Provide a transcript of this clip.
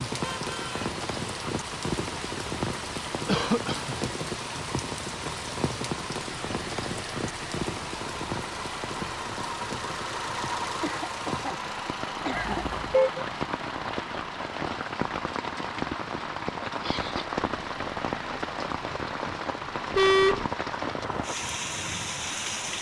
(no speech)